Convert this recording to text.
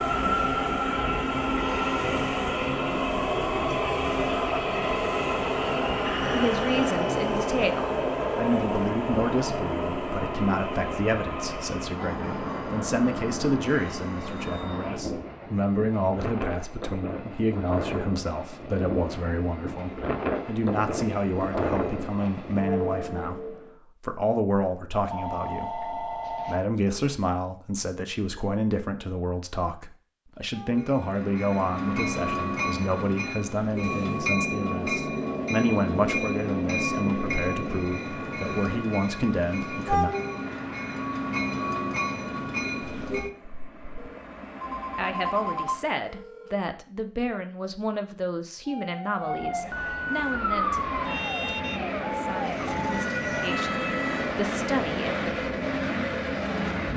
His reasons in detail. I neither believe nor disbelieve, but it cannot affect the evidence, said Sir Gregory. Then send the case to the jury, said Mr. Chaffanbrass. Remembering all that had passed between them, he acknowledged to himself that it was very wonderful. I do not see how you are to help becoming man and wife now. For all the world were talking about you. Madame Goesler smiled, and said that she was quite indifferent to the world's talk. I should think they'll hardly go on with the session, as nobody has done anything since the arrest. Many went much further than this, and were prepared to prove that were he once condemned, he could not. I have already said that the Baron was one of those human anomalies, now and then to science, mystification, the study of the